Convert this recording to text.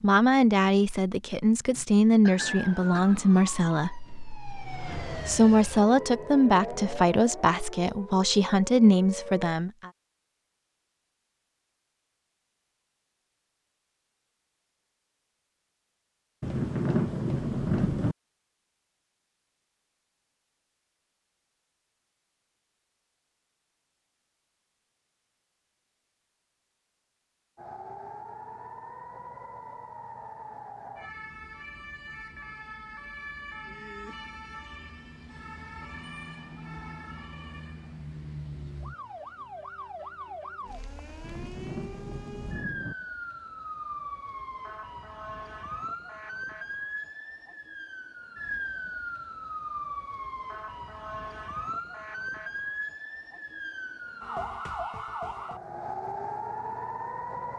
Mama and Daddy said the kittens could stay in the nursery and belong to Marcella. So Marcella took them back to Fido's basket while she hunted names for them.